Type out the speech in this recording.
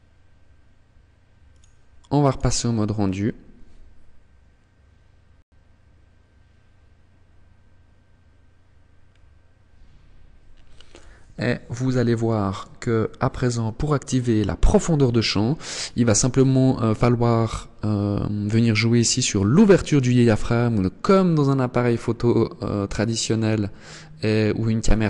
On va repasser au mode rendu. Et vous allez voir que à présent, pour activer la profondeur de champ, il va simplement falloir venir jouer ici sur l'ouverture du diaphragme, comme dans un appareil photo traditionnel ou une caméra